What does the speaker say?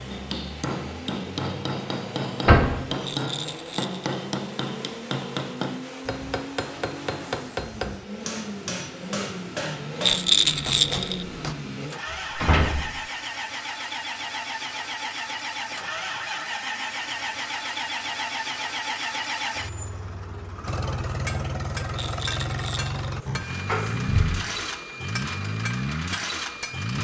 (no speech)